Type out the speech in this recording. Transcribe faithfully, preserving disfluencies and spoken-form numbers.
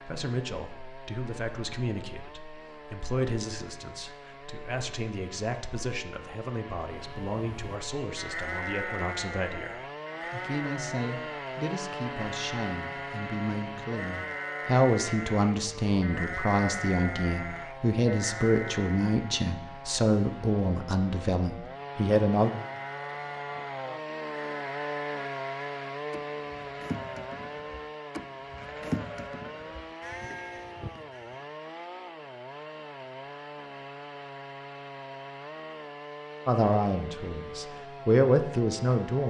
Professor Mitchell, to whom the fact was communicated, employed his assistants to ascertain the exact position of the heavenly bodies belonging to our solar system on the equinox of that year. Again I say, let us keep our shame and be made clean. How was he to understand or prize the idea who had his spiritual nature so all undeveloped? He had another. Other iron tools, wherewith there was no dawn.